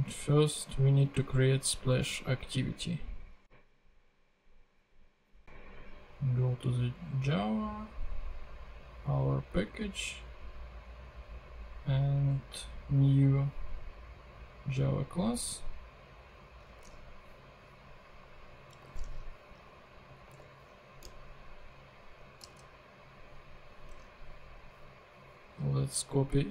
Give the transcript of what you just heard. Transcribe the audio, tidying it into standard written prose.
First, we need to create splash activity. Go to the Java, our package, and new Java class. Let's copy